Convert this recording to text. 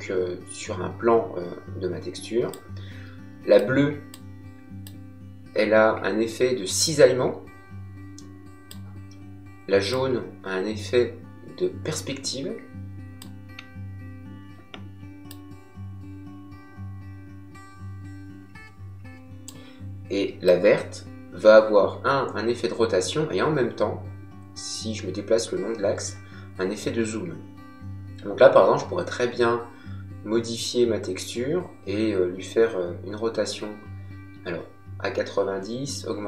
sur un plan de ma texture. La bleue, elle a un effet de cisaillement. La jaune a un effet de perspective. Et la verte va avoir un effet de rotation et en même temps, si je me déplace le long de l'axe, un effet de zoom. Donc là par exemple je pourrais très bien modifier ma texture et lui faire une rotation alors à 90,